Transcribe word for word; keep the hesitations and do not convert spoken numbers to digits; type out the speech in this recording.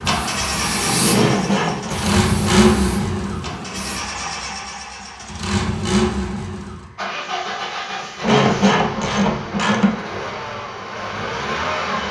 (no speech)